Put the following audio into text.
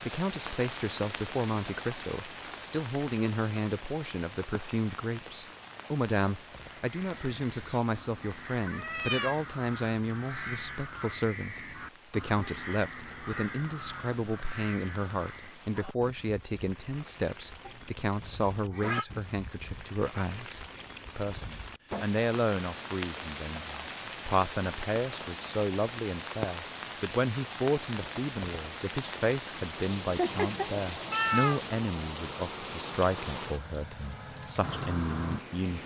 The Countess placed herself before Monte Cristo, still holding in her hand a portion of the perfumed grapes. "Oh, madame, I do not presume to call myself your friend, but at all times I am your most respectful servant." The Countess left with an indescribable pang in her heart, and before she had taken 10 steps, the Count saw her raise her handkerchief to her eyes. Person, and they alone are free from danger. Parthenopaeus was so lovely and fair that when he fought in the Theban wars, if his face had been by chance bare, no enemy would offer to strike him or hurt him. Such immunity